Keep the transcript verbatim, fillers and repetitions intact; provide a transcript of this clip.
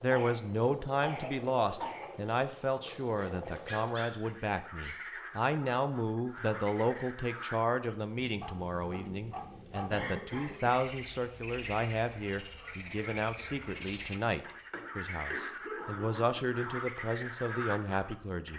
There was no time to be lost, and I felt sure that the comrades would back me. I now move that the local take charge of the meeting tomorrow evening, and that the two thousand circulars I have here be given out secretly tonight, his house, and was ushered into the presence of the unhappy clergy.